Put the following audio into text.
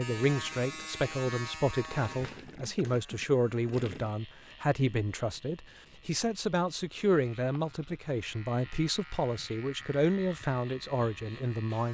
The ring-straked, speckled and spotted cattle, as he most assuredly would have done had he been trusted, he sets about securing their multiplication by a piece of policy which could only have found its origin in the mind